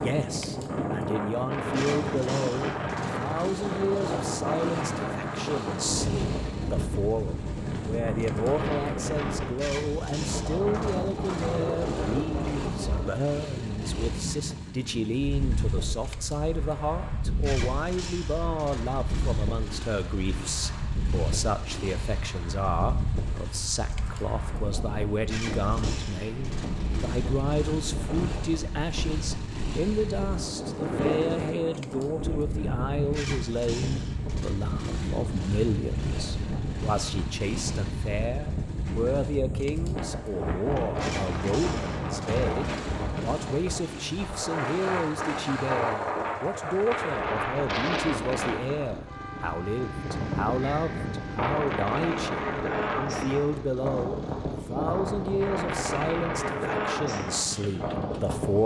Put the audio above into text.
Yes, and in yon field below, 1,000 years of silenced action sleep the Forum, where the immortal accents glow, and still the eloquent air breathes, burns with Did she lean to the soft side of the heart, or wisely bar love from amongst her griefs? For such the affections are. Of sackcloth was thy wedding garment made, thy bridal's fruit is ashes, in the dust the fair-haired daughter of the Isles is laid, the love of millions. Was she chaste and fair, worthier kings, or more a Roman's bed? What race of chiefs and heroes did she bear? What daughter of her beauties was the heir? How lived, how loved, how died she? In field below, 1,000 years of silenced faction sleep the Forum.